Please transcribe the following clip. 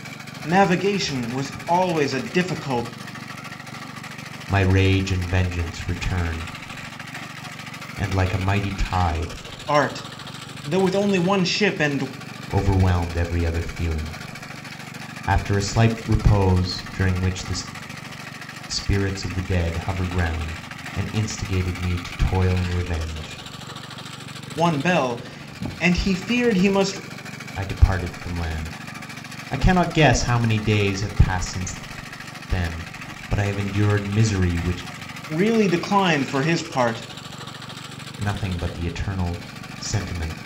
Navigation was always a difficult... My rage and vengeance returned, and like a mighty tide... Art, though with only one ship and... overwhelmed every other feeling. After a slight repose, during which the spirits of the dead hovered round, and instigated me to toil and revenge. One bell, and he feared he must... I departed from land. I cannot guess how many days have passed since then, but I have endured misery which... really declined for his part. Nothing but the eternal sentiment